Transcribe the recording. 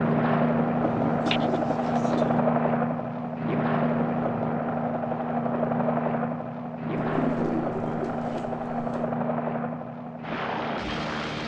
(no speech)